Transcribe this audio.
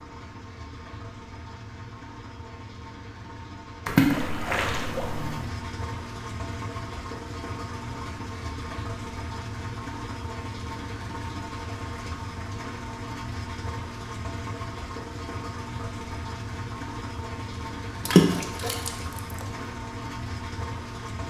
(no speech)